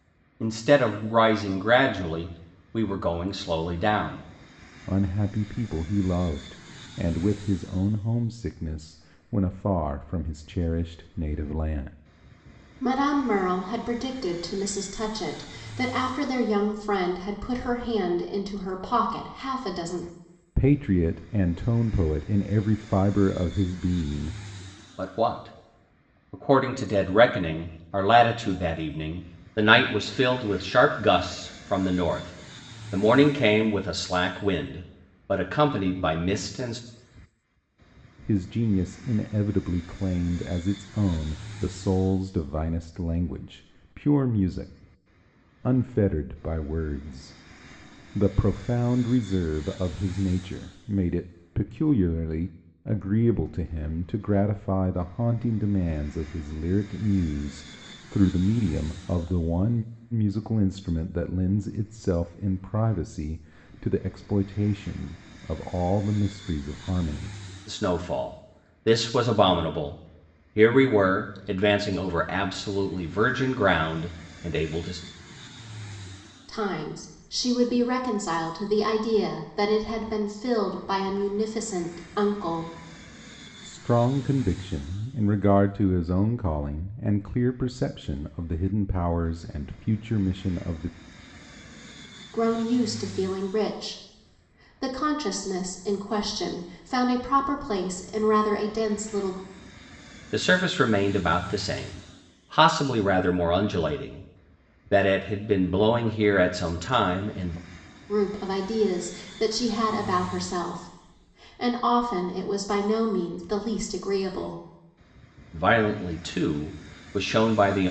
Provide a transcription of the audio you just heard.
Instead of rising gradually, we were going slowly down. Unhappy people he loved, and with his own homesickness when afar from his cherished native land. Madame Merle had predicted to Mrs. Touchett that after their young friend had put her hand into her pocket 6 patriot and tone poet in every fiber of his being. But what? According to dead reckoning, our latitude that evening, the night was filled with sharp gusts from the north. The morning came with a slack wind, but accompanied by mist and... His genius inevitably claimed as its own the soul's divinest language, pure music, unfettered by words. The profound reserve of his nature made it peculiarly agreeable to him to gratify the haunting demands of his lyric muse through the medium of the one musical instrument that lends itself in privacy to the exploitation of all the mysteries of harmony. Snowfall. This was abominable. Here we were, advancing over absolutely virgin ground and able to... Times she would be reconciled to the idea that it had been filled by a munificent uncle. Strong conviction in regard to his own calling and clear perception of the hidden powers and future mission of the... Grown used to feeling rich. The consciousness in question found a proper place in rather a dense little... The surface remained about the same, possibly rather more undulating, that it had been blowing here at some time and... group of ideas that she had about herself, and often it was by no means the least agreeable. Violently, too, was shown by the